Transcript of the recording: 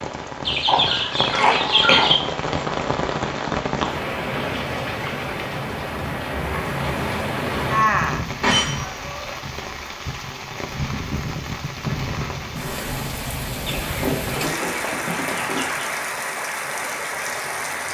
(no speech)